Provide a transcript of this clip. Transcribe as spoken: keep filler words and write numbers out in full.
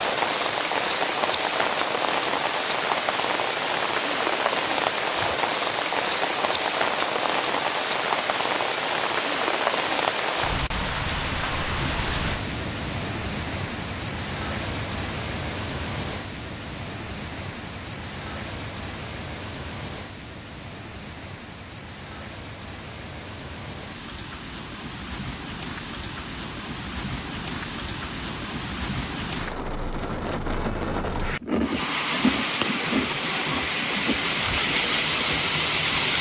(no speech)